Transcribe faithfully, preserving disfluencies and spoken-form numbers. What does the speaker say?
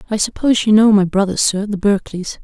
I suppose you know my brothers, sir, the Berkeleys.